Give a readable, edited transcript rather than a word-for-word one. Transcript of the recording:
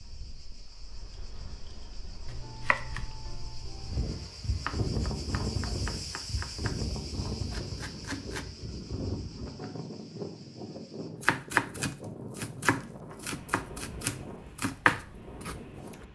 (no speech)